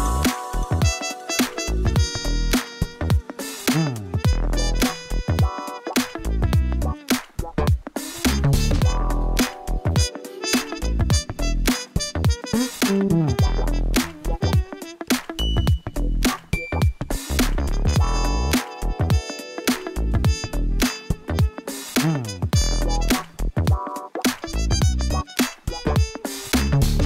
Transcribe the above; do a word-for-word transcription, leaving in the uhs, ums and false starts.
(no speech)